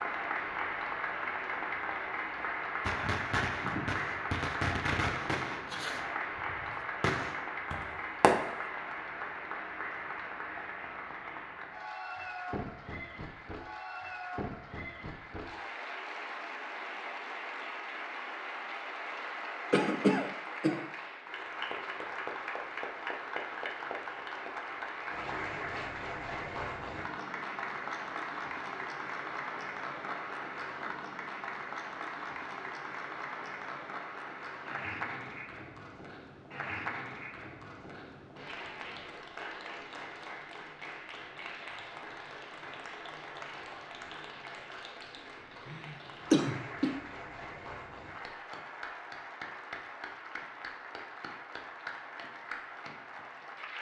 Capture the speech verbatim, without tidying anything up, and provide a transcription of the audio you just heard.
(no speech)